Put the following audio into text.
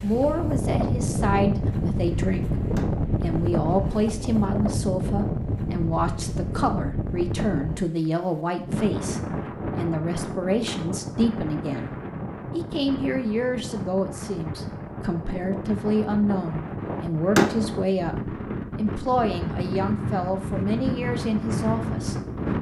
Moore was at his side with a drink, and we all placed him on the sofa and watched the color return to the yellow-white face and the respirations deepen again. He came here years ago, it seems, comparatively unknown, and worked his way up, employing a young fellow for many years in his office.